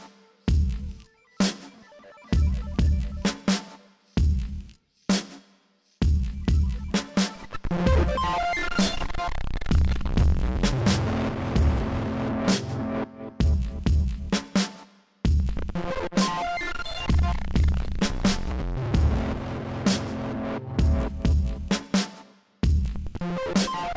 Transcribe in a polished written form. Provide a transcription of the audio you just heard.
(no speech)